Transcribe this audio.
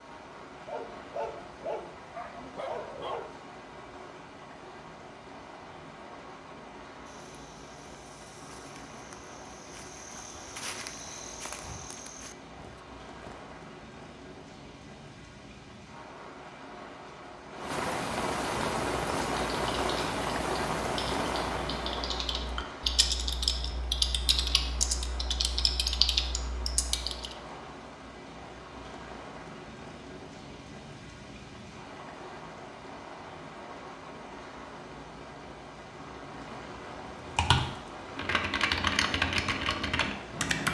(no speech)